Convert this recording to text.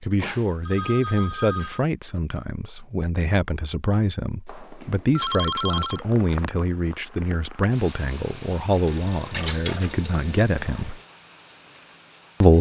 To be sure, they gave him sudden fright sometimes when they happened to surprise him, but these frights lasted only until he reached the nearest bramble tangle or hollow log where they could not get at him.